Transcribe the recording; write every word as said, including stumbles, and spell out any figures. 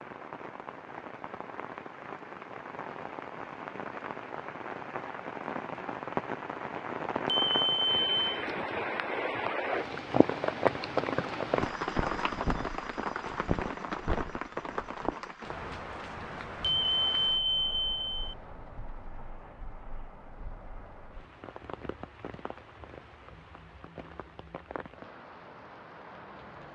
(no speech)